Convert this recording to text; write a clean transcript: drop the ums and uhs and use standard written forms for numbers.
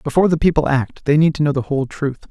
Before the people act, they need to know the whole truth.